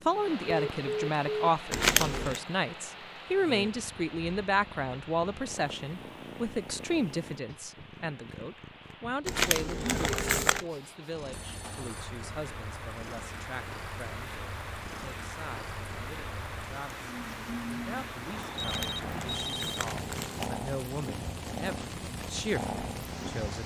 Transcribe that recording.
Following the etiquette of dramatic authors on first nights, he remained discreetly in the background while the procession, with extreme diffidence, and the goat, wound its way lugubriously towards the village. Luciu's husbands for her less attractive friend. Both sides were politically without the least power to reduce the call, but no woman ever cheerfully chose